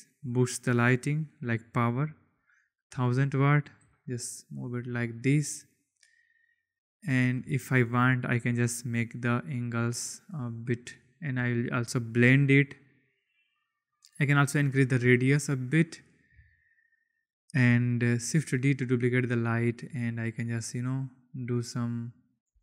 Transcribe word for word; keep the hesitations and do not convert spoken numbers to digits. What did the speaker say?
boost the lighting like power, one thousand watt, just move it like this. And if I want, I can just make the angles a bit, and I will also blend it. I can also increase the radius a bit, and uh, shift D to duplicate the light, and I can just, you know, do some